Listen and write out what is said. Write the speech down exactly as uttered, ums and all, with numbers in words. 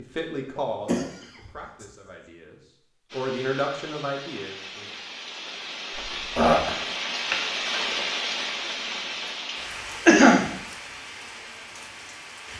fitly called the practice of ideas, or the introduction of ideas.